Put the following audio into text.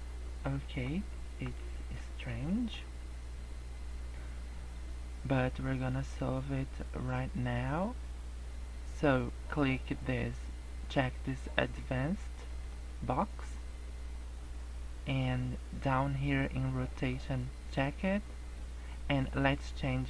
Okay, it's strange, but we're gonna solve it right now. So click this, check this advanced box, and down here in rotation check it, and let's change